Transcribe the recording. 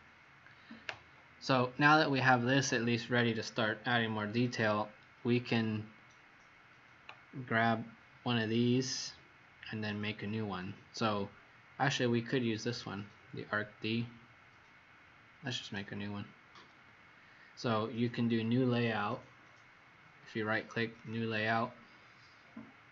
So now that we have this at least ready to start adding more detail, we can grab one of these and then make a new one. So actually we could use this one, the ArcD. Let's just make a new one. So you can do new layout. If you right click, new layout,